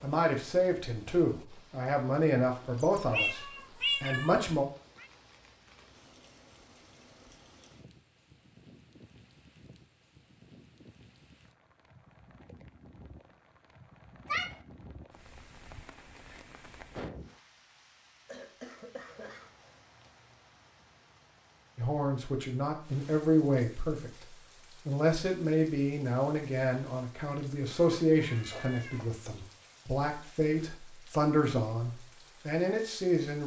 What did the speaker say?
I might have saved him too. I have money enough for both of us, and much more. Horns which are not in every way perfect, unless it may be now and again on account of the associations connected with them. Black fate thunders on, and in its season